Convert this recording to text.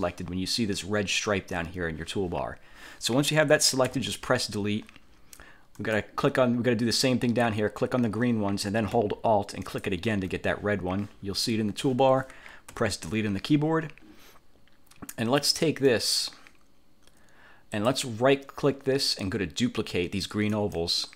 selected when you see this red stripe down here in your toolbar. So once you have that selected, just press delete. We've got to do the same thing down here. Click on the green ones and then hold Alt and click it again to get that red one. You'll see it in the toolbar. Press delete on the keyboard. And let's take this and let's right click this and go to duplicate these green ovals.